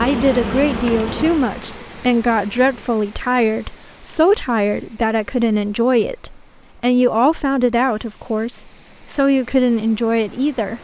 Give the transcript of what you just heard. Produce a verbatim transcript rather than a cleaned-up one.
I did a great deal too much and got dreadfully tired, so tired that I couldn't enjoy it. And you all found it out, of course, so you couldn't enjoy it either.